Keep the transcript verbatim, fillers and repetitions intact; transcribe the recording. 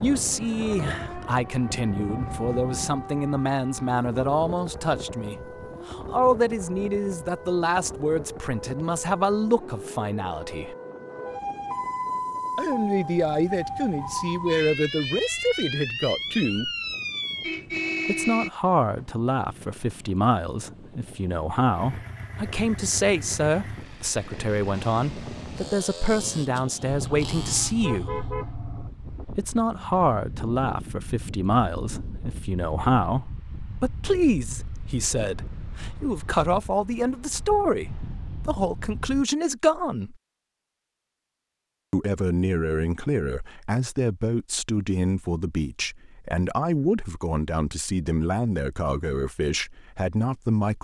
You see, I continued, for there was something in the man's manner that almost touched me. All that is needed is that the last words printed must have a look of finality. Only the eye that couldn't see wherever the rest of it had got to. It's not hard to laugh for fifty miles, if you know how. I came to say, sir, the secretary went on, that there's a person downstairs waiting to see you. It's not hard to laugh for fifty miles, if you know how. But please, he said, you have cut off all the end of the story. The whole conclusion is gone. Ever nearer and clearer as their boat stood in for the beach, and I would have gone down to see them land their cargo of fish had not the micro